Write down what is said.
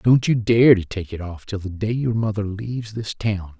Don't you dare to take it off till the day your mother leaves this town.